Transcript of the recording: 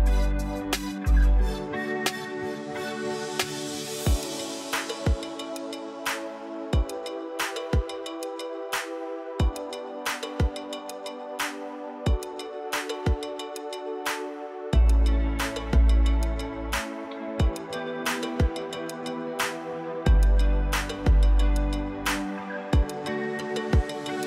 (no speech)